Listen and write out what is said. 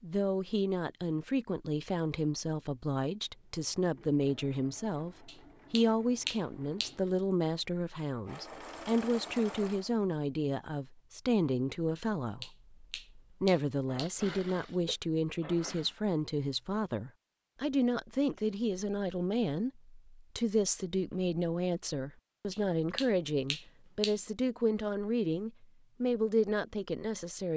Though he not unfrequently found himself obliged to snub the Major himself, he always countenanced the little master of hounds, and was true to his own idea of standing to a fellow. Nevertheless, he did not wish to introduce his friend to his father. "I do not think that he is an idle man." To this the Duke made no answer. It was not encouraging, but as the Duke went on reading, Mabel did not think it necessary